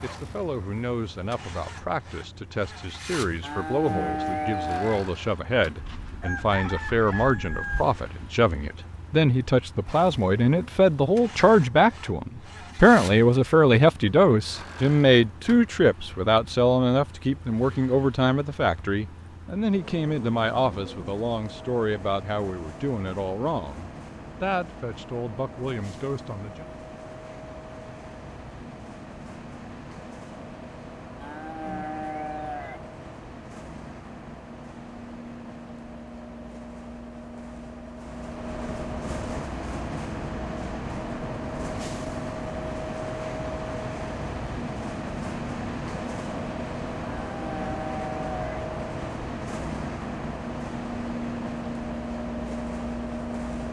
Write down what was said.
It's the fellow who knows enough about practice to test his theories for blowholes that gives the world a shove ahead and finds a fair margin of profit in shoving it. Then he touched the plasmoid and it fed the whole charge back to him. Apparently it was a fairly hefty dose. Jim made 2 trips without selling enough to keep them working overtime at the factory, and then he came into my office with a long story about how we were doing it all wrong. That fetched old Buck Williams' ghost on the job.